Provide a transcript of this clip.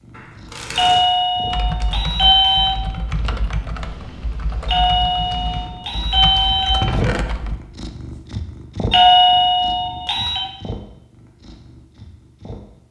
(no speech)